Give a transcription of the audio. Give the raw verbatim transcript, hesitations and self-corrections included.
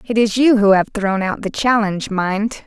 It is you who have thrown out the challenge, mind.